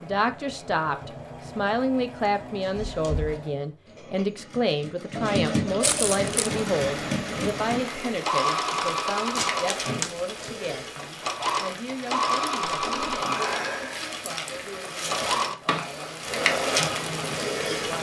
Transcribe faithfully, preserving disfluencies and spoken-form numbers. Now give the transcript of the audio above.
The doctor stopped, smilingly clapped me on the shoulder again, and exclaimed with a triumph most delightful to behold, as if I had penetrated the profoundest depths of mortal sagacity. My dear young friend, you have been